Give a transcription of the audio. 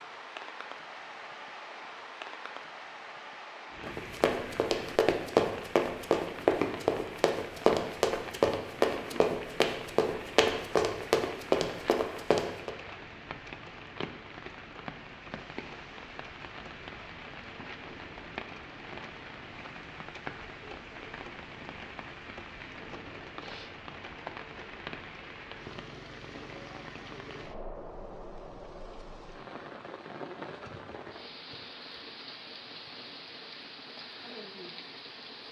(no speech)